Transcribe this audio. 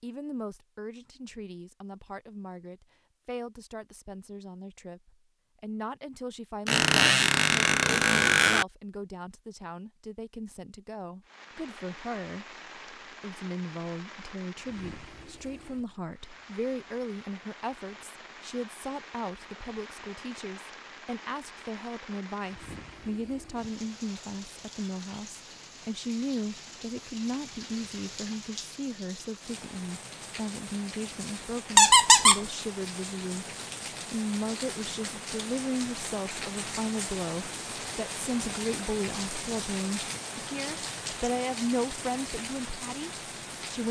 Even the most urgent entreaties on the part of Margaret failed to start the Spencers on their trip, and not until she finally herself and go down to the town did they consent to go. Good for her. It's an involuntary tribute, straight from the heart. Very early in her efforts, she had sought out the public school teachers and asked their help and advice. McGinnis taught an evening class at the mill house, and she knew that it could not be easy for him to see her so frequently now that the engagement was broken. Kendall shivered visibly. Margaret was just delivering herself of a final blow that sent a great bully off blubbering. Here, that I have no friends but you and Patty?